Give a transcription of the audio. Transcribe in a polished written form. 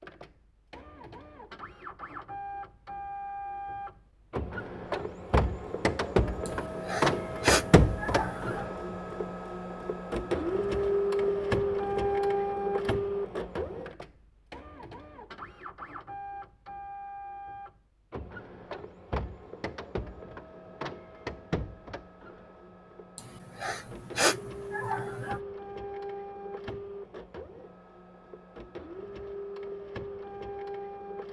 (no speech)